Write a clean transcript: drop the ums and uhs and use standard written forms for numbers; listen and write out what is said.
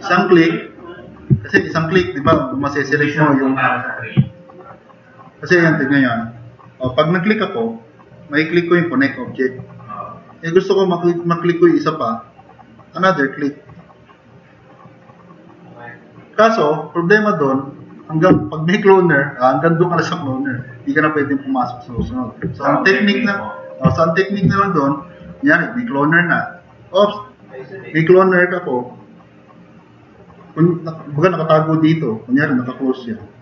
Isang click, kasi isang click, di ba, masiselect mo yung... Kasi yan, tignan yan. Pag nag-click ako, may click ko yung connect object. Gusto ko maklik ko yung isa pa, another click. Kaso, problema doon, hanggang pag may cloner, hanggang doon ka na sa cloner, hindi ka na pwedeng pumasok sa susunod. So, ang technique na lang doon, yan, may cloner na. Oops, may cloner ka po. Baga nakatago dito, kunyari naka-close yan.